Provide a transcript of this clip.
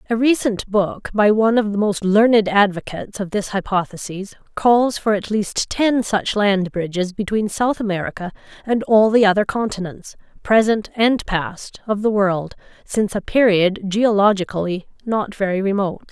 A recent book by one of the most learned advocates of this hypothesis calls for at least 10 such land bridges between South America and all the other continents, present and past, of the world, since a period geologically not very remote.